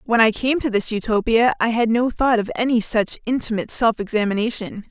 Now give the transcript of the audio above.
When I came to this utopia, I had no thought of any such intimate self-examination.